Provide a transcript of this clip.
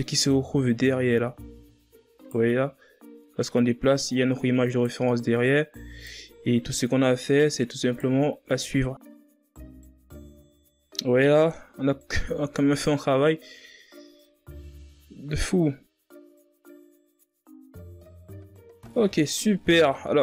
qui se retrouve derrière là. Vous voyez là, lorsqu'on déplace, il y a notre image de référence derrière. Et tout ce qu'on a à faire, c'est tout simplement la suivre. Vous voyez là, on a quand même fait un travail de fou. Ok, super. Alors